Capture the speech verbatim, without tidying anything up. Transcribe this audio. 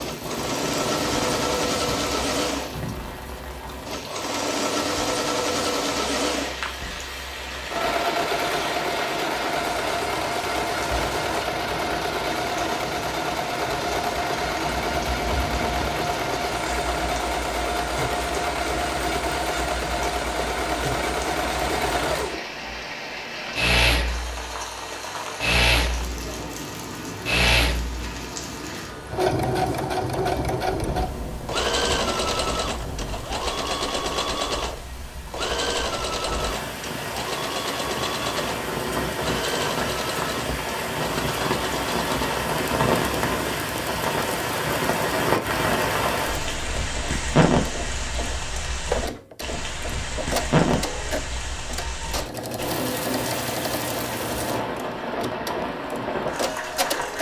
(no speech)